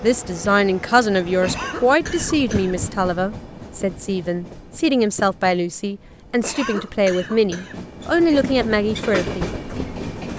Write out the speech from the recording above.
"This designing cousin of yours quite deceived me, Miss Tulliver," said Stephen, seating himself by Lucy, and stooping to play with Minnie, only looking at Maggie furtively.